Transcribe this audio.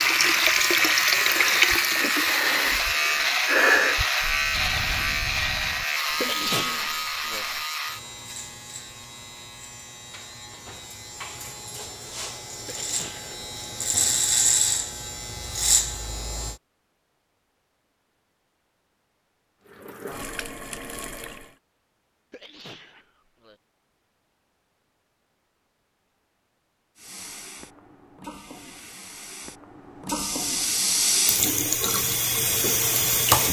(no speech)